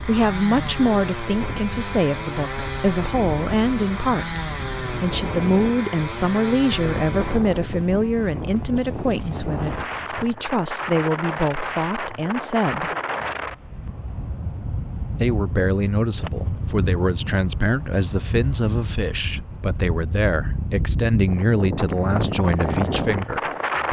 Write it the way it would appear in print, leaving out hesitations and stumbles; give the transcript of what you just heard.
We have much more to think and to say of the book, as a whole and in parts, and should the mood and summer leisure ever permit a familiar and intimate acquaintance with it, we trust they will be both thought and said. They were barely noticeable, for they were as transparent as the fins of a fish, but they were there, extending nearly to the last joint of each finger.